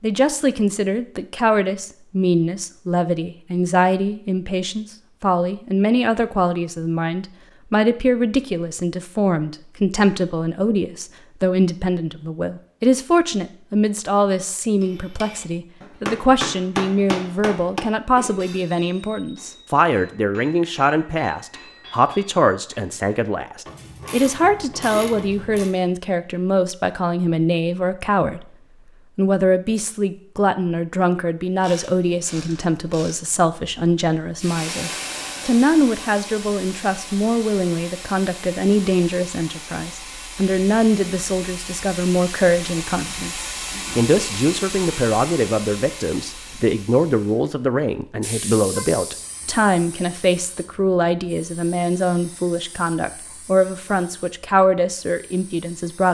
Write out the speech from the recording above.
They justly considered that cowardice, meanness, levity, anxiety, impatience, folly, and many other qualities of the mind might appear ridiculous and deformed, contemptible and odious, though independent of the will. It is fortunate, amidst all this seeming perplexity, that the question, being merely verbal, cannot possibly be of any importance. Fired their ringing shot and passed, hotly charged and sank at last. It is hard to tell whether you hurt a man's character most by calling him a knave or a coward, and whether a beastly glutton or drunkard be not as odious and contemptible as a selfish, ungenerous miser. To none would Hasdrubal entrust more willingly the conduct of any dangerous enterprise. Under none did the soldiers discover more courage and confidence. In thus usurping the prerogative of their victims, they ignored the rules of the ring and hit below the belt. Time can efface the cruel ideas of a man's own foolish conduct, or of affronts which cowardice or impudence has brought